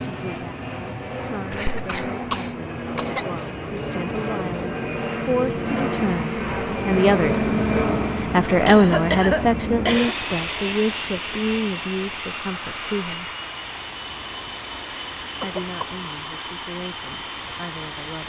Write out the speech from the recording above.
forced to return, and the others withdrew, after Eleanor had affectionately expressed a wish of being of use or comfort to her. I do not envy his situation, either as a lover